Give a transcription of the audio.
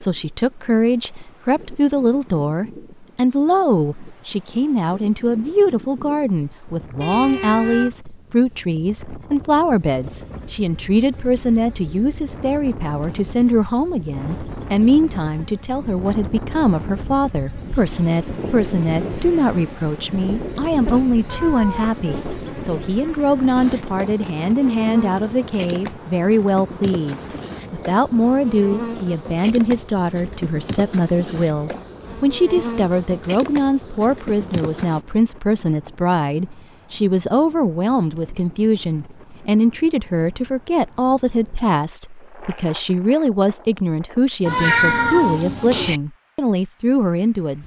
So she took courage, crept through the little door, and lo! she came out into a beautiful garden with long alleys, fruit trees, and flower beds. She entreated Percinet to use his fairy power to send her home again, and meantime to tell her what had become of her father. "Percinet, Percinet, do not reproach me. I am only too unhappy." So he and Grognon departed hand in hand out of the cave, very well pleased. Without more ado, he abandoned his daughter to her stepmother's will. When she discovered that Grognon's poor prisoner was now Prince Percinet's bride, she was overwhelmed with confusion, and entreated her to forget all that had passed, because she really was ignorant who she had been so cruelly afflicting. Finally threw her into a